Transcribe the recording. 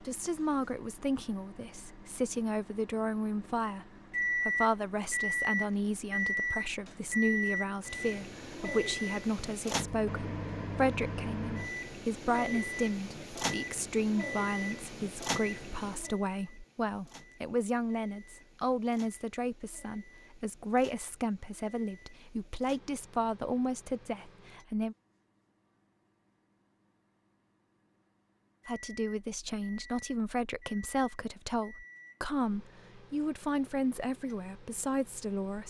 Just as Margaret was thinking all this, sitting over the drawing room fire, her father restless and uneasy under the pressure of this newly aroused fear, of which he had not as yet spoken, Frederick came in. His brightness dimmed, the extreme violence of his grief passed away. Well, it was young Leonard's, old Leonard's the draper's son, as great a scamp as ever lived, who plagued his father almost to death, and then had to do with this change not even Frederick himself could have told. Come, you would find friends everywhere besides Dolores.